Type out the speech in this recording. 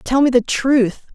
Tell me the truth.